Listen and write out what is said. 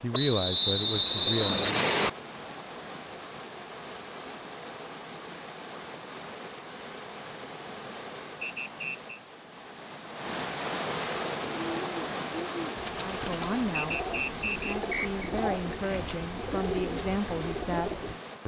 He realized that it was for real now. I'll go on now. His majesty is very encouraging from the example he sets.